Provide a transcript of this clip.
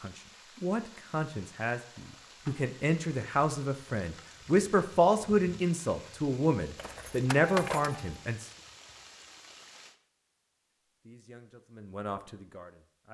conscience. What conscience has he who can enter the house of a friend, whisper falsehood and insult to a woman that never harmed him, and... These young gentlemen went off to the garden.